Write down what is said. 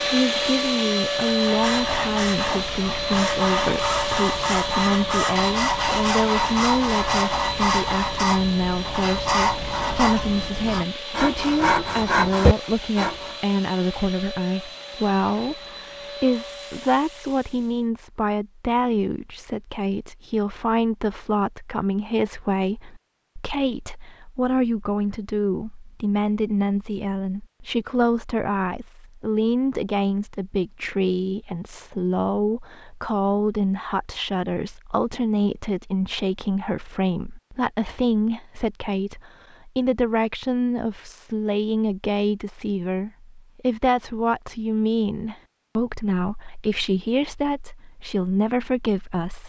You've given me a long time to think things over, Kate said to Nancy Ellen, when there was no letter in the afternoon mail Thursday. "Jonathan, Mrs. Hammond, did you?" asked Marilla, looking at Anne out of the corner of her eye. "Well, if that's what he means by a deluge," said Kate, "he'll find the flood coming his way." "Kate, what are you going to do?" demanded Nancy Ellen. She closed her eyes, leaned against a big tree, and slow, cold and hot shudders alternated in shaking her frame. "Not a thing," said Kate, in the direction of slaying a gay deceiver. "If that's what you mean." "Now, if she hears that, she'll never forgive us."